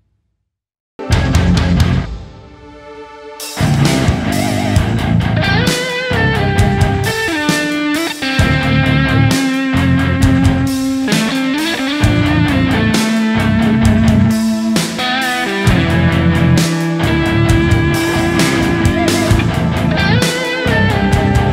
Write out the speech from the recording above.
(no speech)